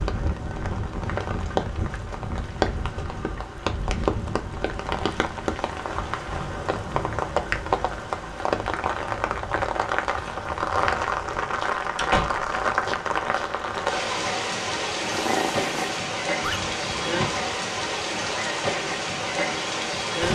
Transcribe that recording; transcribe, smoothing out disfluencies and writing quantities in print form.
(no speech)